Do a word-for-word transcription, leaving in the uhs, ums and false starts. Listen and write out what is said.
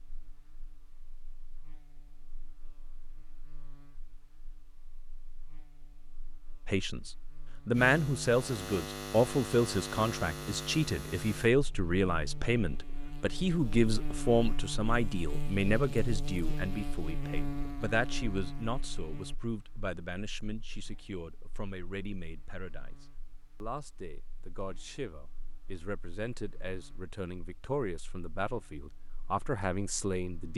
Patience. The man who sells his goods or fulfills his contract is cheated if he fails to realize payment, but he who gives form to some ideal may never get his due and be fully paid. But that she was not so was proved by the banishment she secured from a ready-made paradise. The last day, the god Shiva is represented as returning victorious from the battlefield after having slain the